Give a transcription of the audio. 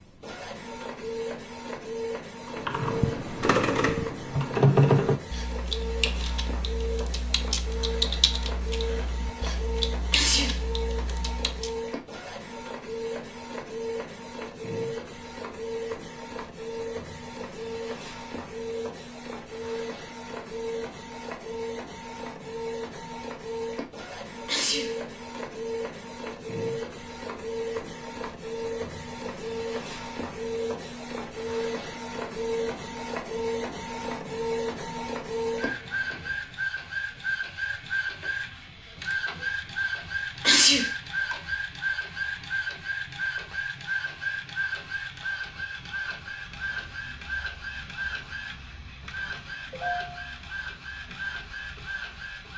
(no speech)